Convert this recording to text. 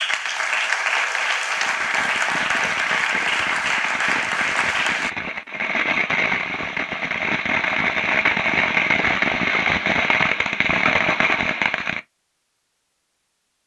(no speech)